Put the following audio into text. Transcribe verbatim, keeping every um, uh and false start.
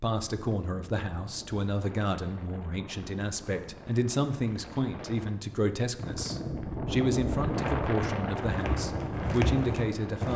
past a corner of the house to another garden more ancient in aspect, and in some things quaint even to grotesqueness. She was in front of a portion of the house which indicated a